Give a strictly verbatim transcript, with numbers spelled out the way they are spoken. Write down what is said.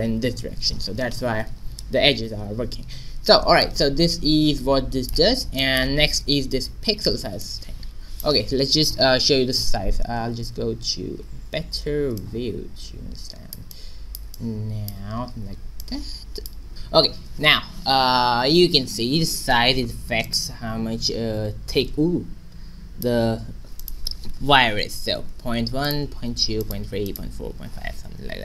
in this direction. So that's why the edges are working. So alright, so this is what this does, and next is this pixel size thing. Okay, so let's just uh, show you the size. I'll just go to better view to understand. Now like that. Okay, now uh, you can see the size it affects how much uh, thick ooh, the wire is. So zero point one, zero point two, zero point three, zero point four, zero point five, something like that.